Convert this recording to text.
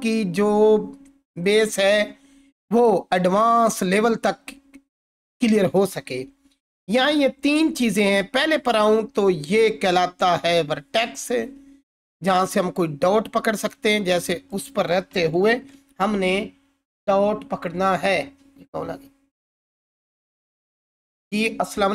आपकी जो बेस है वो एडवांस लेवल तक क्लियर हो सके। यहाँ ये 3 चीजें हैं। पहले पर आऊं तो ये कहलाता है वर्टेक्स, जहां से हम कोई डॉट पकड़ सकते हैं। जैसे उस पर रहते हुए हमने डॉट पकड़ना है। जी अस्सलाम